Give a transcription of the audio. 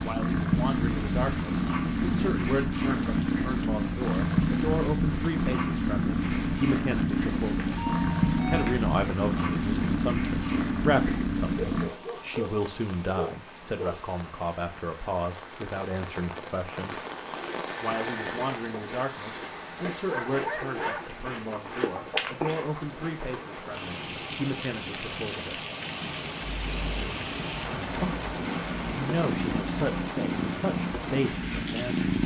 While he was wandering in the darkness, uncertain where to turn from Ernstwald's door, the door opened 3 paces from him. He mechanically took hold of it. Katerina Ivanovna was moving rapidly somewhere. "She will soon die," said Raskolnikov after a pause, without answering her question. While he was wandering in the darkness, uncertain where to turn from Ernstwald's door, a door opened 3 paces from him. He mechanically took hold of it. "Oh, you know she has such faith in fancy.